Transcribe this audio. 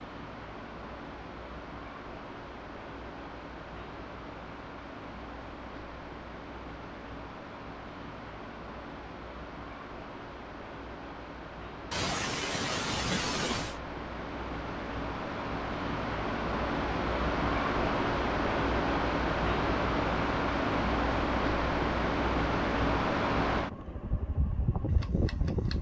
(no speech)